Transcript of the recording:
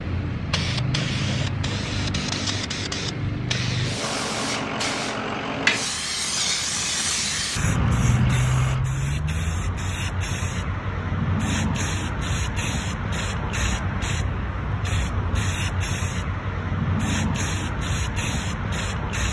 (no speech)